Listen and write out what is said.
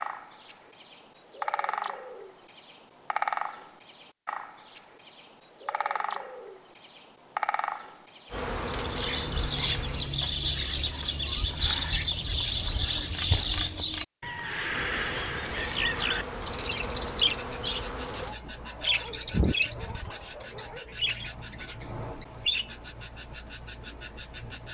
(no speech)